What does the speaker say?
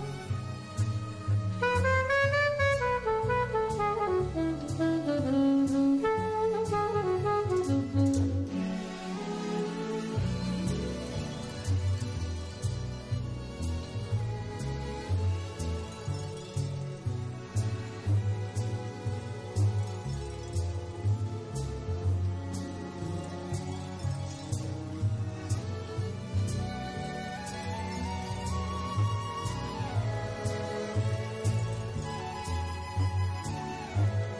(no speech)